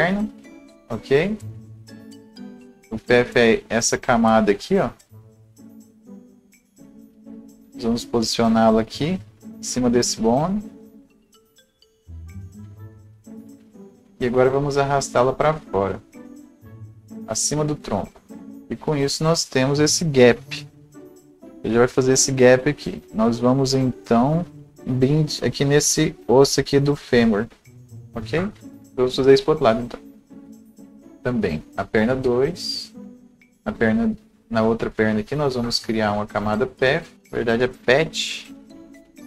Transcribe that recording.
Ok. O PF é essa camada aqui, ó. Vamos posicioná-lo aqui, em cima desse bone. E agora vamos arrastá-la para fora, acima do tronco. E com isso nós temos esse gap. Ele vai fazer esse gap aqui. Nós vamos então bind aqui nesse osso aqui do fêmur. Ok? Vamos fazer isso para o outro lado então. Também a perna 2, na outra perna aqui nós vamos criar uma camada PEF, na verdade é PET,